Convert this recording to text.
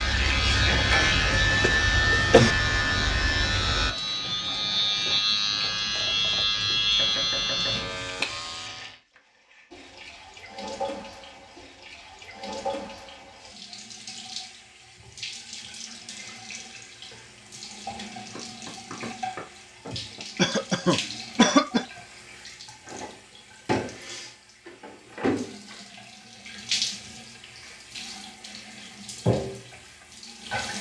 (no speech)